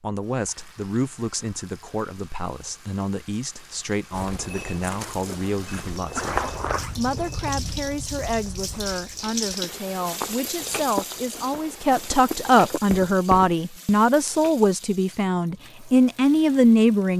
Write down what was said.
On the west, the roof looks into the court of the palace, and on the east, straight on to the canal called Rio di Palazzo. Mother crab carries her eggs with her under her tail, which itself is always kept tucked up under her body. Not a soul was to be found in any of the neighboring